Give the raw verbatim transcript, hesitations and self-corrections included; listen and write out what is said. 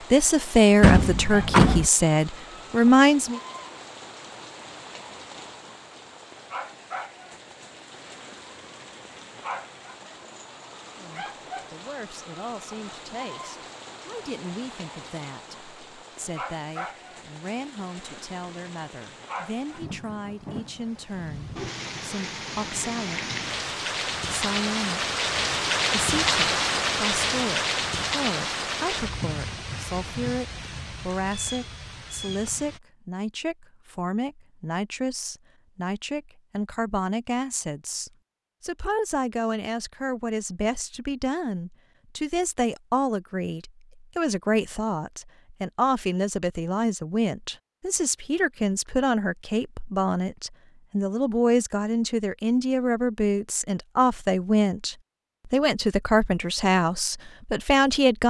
This affair of the turkey, he said, reminds me the worst it all seemed to taste. Why didn't we think of that? Said they, and ran home to tell their mother. Then he tried each in turn, some oxalic, cyanic, acetic, phosphoric, chloric, hypochloric, sulfuric, boracic, silicic, nitric, formic, nitrous, nitric, and carbonic acids. Suppose I go and ask her what is best to be done. To this they all agreed. It was a great thought, and off Elizabeth Eliza went. Missus Peterkins put on her cape bonnet, and the little boys got into their India rubber boots, and off they went. They went to the carpenter's house, but found he had gone